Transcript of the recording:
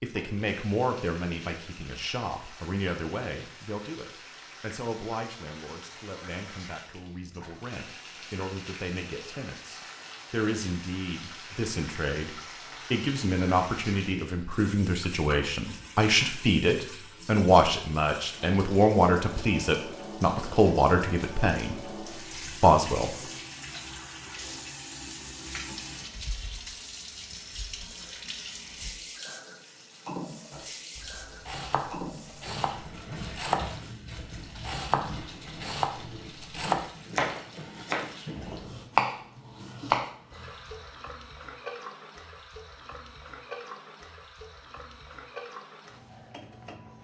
if they can make more of their money by keeping a shop or any other way, they'll do it. And so oblige landlords to let land come back to a reasonable rent in order that they may get tenants. There is indeed this in trade. It gives men an opportunity of improving their situation. I should feed it and wash it much, and with warm water to please it, not with cold water to give it pain. Boswell.